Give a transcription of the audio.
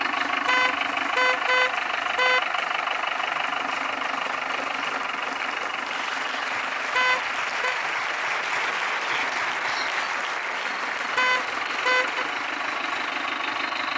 (no speech)